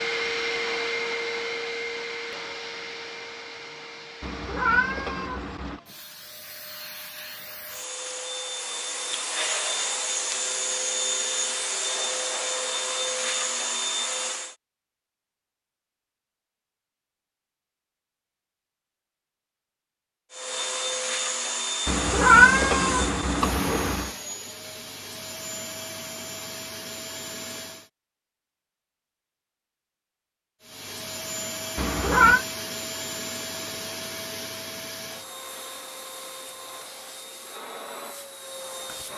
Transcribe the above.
(no speech)